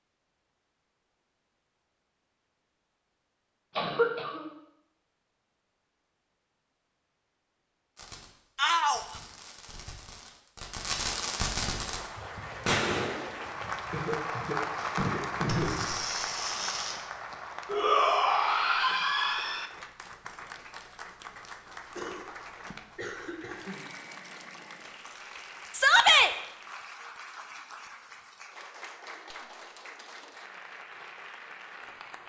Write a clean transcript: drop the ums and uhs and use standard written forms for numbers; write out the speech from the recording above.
Ow! Stop it!